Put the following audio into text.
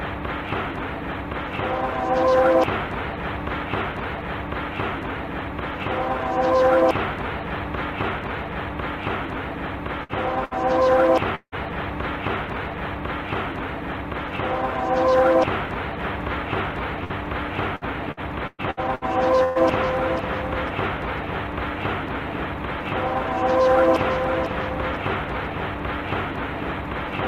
(no speech)